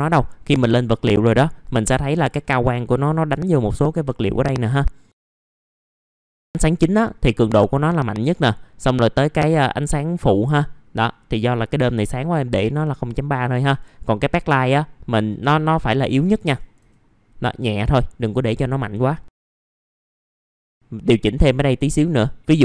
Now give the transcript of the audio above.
nó đâu. Khi mình lên vật liệu rồi đó, mình sẽ thấy là cái cao quang của nó đánh vô một số cái vật liệu ở đây nè ha. Ánh sáng chính á, thì cường độ của nó là mạnh nhất nè. Xong rồi tới cái ánh sáng phụ ha. Đó, thì do là cái đơm này sáng quá em để nó là 0.3 thôi ha. Còn cái backlight á, nó phải là yếu nhất nha. Đó, nhẹ thôi, đừng có để cho nó mạnh quá. Điều chỉnh thêm ở đây tí xíu nữa. Ví dụ